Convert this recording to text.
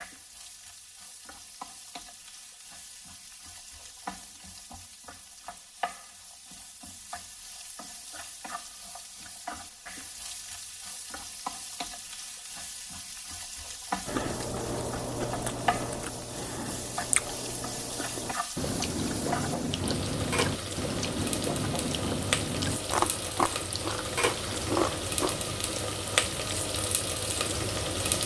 (no speech)